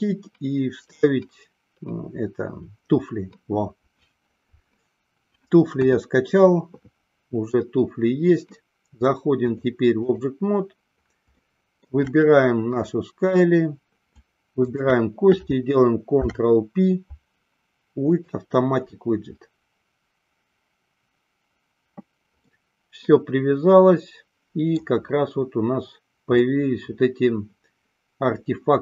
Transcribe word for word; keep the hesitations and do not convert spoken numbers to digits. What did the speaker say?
опустить и вставить это туфли. Во. Туфли я скачал, уже туфли есть. Заходим теперь в Object Mode, выбираем нашу Skyly, выбираем кости и делаем контрол пи, with Automatic Widget. Все привязалось, и как раз вот у нас появились вот эти артефакты.